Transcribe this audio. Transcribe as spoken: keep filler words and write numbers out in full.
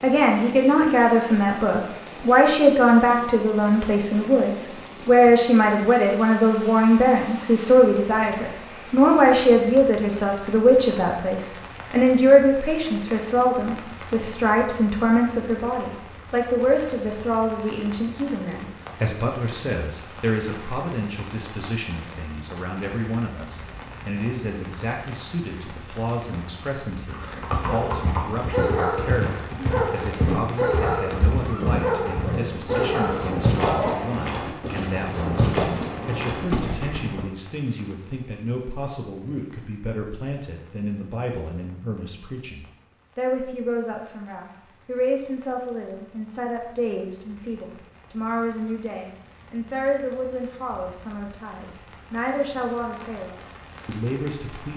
Again, he could not gather from that book why she had gone back to the lone place in the woods, where she might have wedded one of those warring barons who sorely desired her, nor why she had yielded herself to the witch of that place, and endured with patience her thraldom, with stripes and torments of her body, like the worst of the thralls of the ancient heathen men. As Butler says, there is a providential disposition of things around every one of us, and it is as exactly suited to the flaws and excrescences, the faults and corruptions of our character, as if Providence had had no other light to make a disposition of things suitable for one, and that one only. At your first attention to these things you would think that no possible root could be better planted than in the Bible and in earnest preaching. Therewith he rose up from Ralph, who raised himself a little, and sat up dazed and feeble. Tomorrow is a new day, and fair is the woodland hall of summer tide. Neither shall water fail us. He labors to please